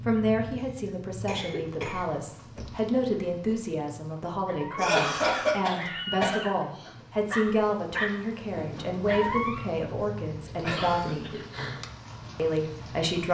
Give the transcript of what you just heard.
From there he had seen the procession leave the palace, had noted the enthusiasm of the holiday crowd, and, best of all, had seen Galva turning her carriage and wave her bouquet of orchids at his balcony. As she